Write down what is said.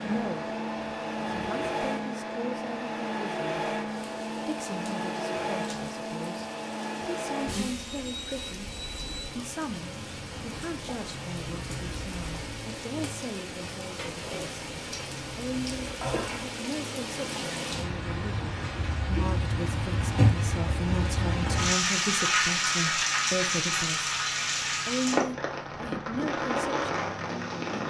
No. Once babies grows out of their vision, Dixon had a disappointment, I suppose. These sounds very pretty. In summer, you can't judge when you want to do snow. I dare say it was also the case. Only, I had no conception of when you were living. Margaret was vexed with herself for not having to run her visit back to Belford above. Only, I had no conception of when you were living.